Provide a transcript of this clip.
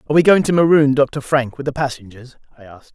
"Are we going to maroon Dr. Frank with the passengers?" I asked.